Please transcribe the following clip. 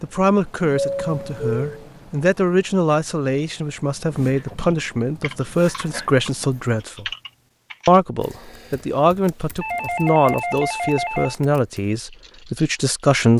the primal curse had come to her, in that original isolation which must have made the punishment of the first transgression so dreadful. Remarkable that the argument partook of none of those fierce personalities with which discussion